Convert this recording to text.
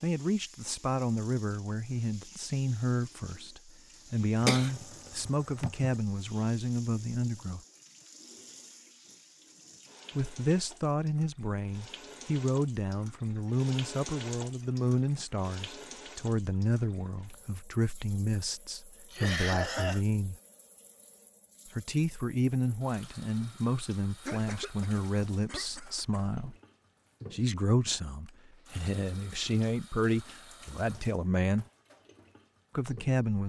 They had reached the spot on the river where he had seen her first, and beyond, the smoke of the cabin was rising above the undergrowth. With this thought in his brain, he rode down from the luminous upper world of the moon and stars toward the netherworld of drifting mists and black ravine. Her teeth were even and white, and most of them flashed when her red lips smiled. "She's growed some, and if she ain't pretty, well, I'd tell a man." The cabin was